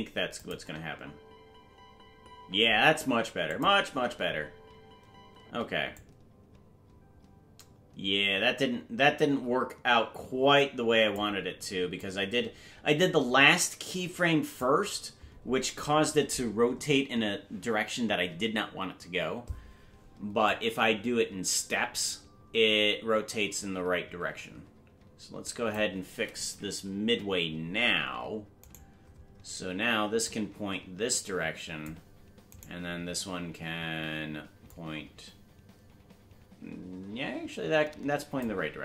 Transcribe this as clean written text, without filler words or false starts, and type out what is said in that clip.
think that's what's going to happen. Yeah, that's much better. Much, much better. Okay. Yeah, that didn't work out quite the way I wanted it to, because I did the last keyframe first, which caused it to rotate in a direction that I did not want it to go. But if I do it in steps, it rotates in the right direction. So let's go ahead and fix this midway now. So now this can point this direction, and then this one can point... Yeah, actually that's pointing the right direction.